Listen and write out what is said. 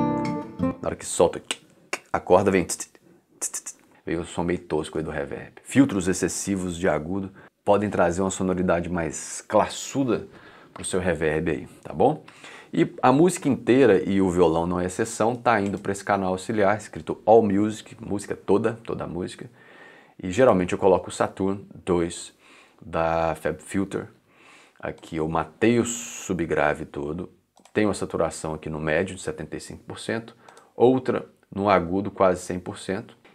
Na hora que solta, a corda vem o som meio tosco aí do reverb. Filtros excessivos de agudo podem trazer uma sonoridade mais classuda pro seu reverb aí, tá bom? E a música inteira, e o violão não é exceção, tá indo para esse canal auxiliar, escrito All Music, música toda a música. E geralmente eu coloco o Saturn 2 da FabFilter. Aqui eu matei o subgrave todo, tenho a saturação aqui no médio de 75%, outra no agudo quase 100%.